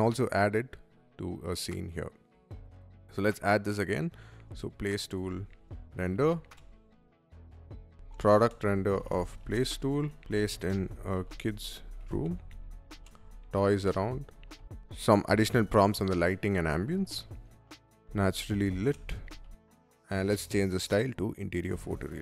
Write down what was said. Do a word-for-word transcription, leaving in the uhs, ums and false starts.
Also add it to a scene here. So let's add this again. So place tool, render, product render of place tool placed in a kid's room, toys around, some additional prompts on the lighting and ambience, naturally lit, and let's change the style to interior photorealism.